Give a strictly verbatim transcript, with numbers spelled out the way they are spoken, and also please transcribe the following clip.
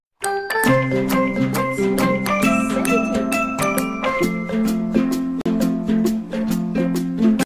(no speech)